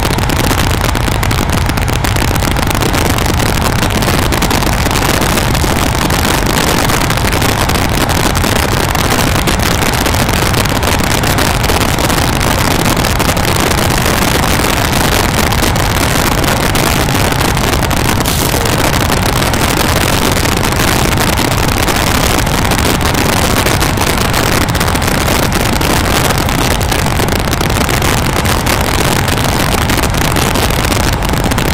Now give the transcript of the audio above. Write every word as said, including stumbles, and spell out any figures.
(no speech)